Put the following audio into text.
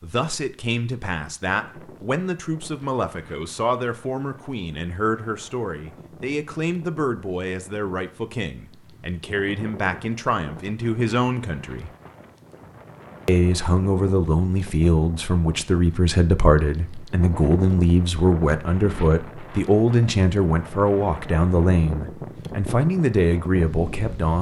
Thus it came to pass that, when the troops of Malefico saw their former queen and heard her story, they acclaimed the bird boy as their rightful king, and carried him back in triumph into his own country. Days hung over the lonely fields from which the reapers had departed, and the golden leaves were wet underfoot. The old enchanter went for a walk down the lane, and finding the day agreeable, kept on.